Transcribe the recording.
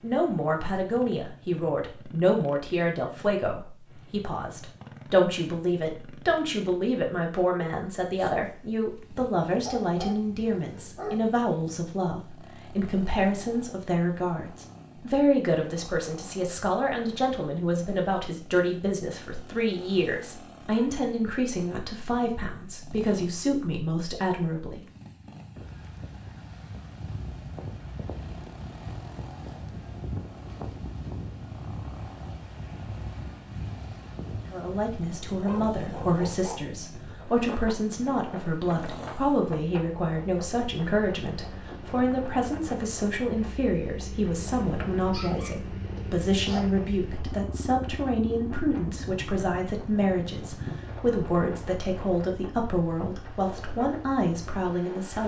"No more Patagonia!" he roared. "No more Tierra del Fuego!" He paused. "Don't you believe it! Don't you believe it, my poor man!" said the other. "You—" "The lovers delight in endearments, in avowals of love, in comparisons of their regards." Very good of this person to see a scholar and a gentleman who has been about his dirty business for 3 years. "I intend increasing that to £5, because you suit me most admirably." A likeness to her mother or her sisters, or to persons not of her blood. Probably he required no such encouragement, for in the presence of his social inferiors he was somewhat monopolizing. Position and rebuked that subterranean prudence which presides at marriages, with words that take hold of the upper world, whilst one eye is prowling in the cellar.